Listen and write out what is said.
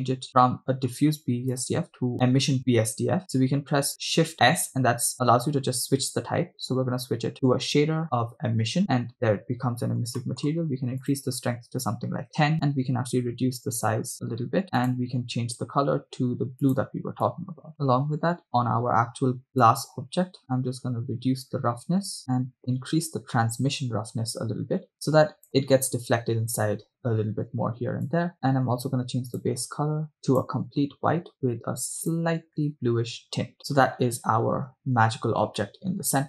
it from a diffuse BSDF to emission BSDF. So we can press Shift S, and that allows you to just switch the type. So we're going to switch it to a shader of emission, and there it becomes an emissive material. We can increase the strength to something like 10, and we can actually reduce the size a little bit, and we can change the color to the blue that we were talking about. Along with that, on our actual glass object, I'm just going to reduce the roughness and increase the transmission roughness a little bit so that it gets deflected inside a little bit more here and there. And I'm also going to change the base color to a complete white with a slightly bluish tint. So that is our magical object in the center.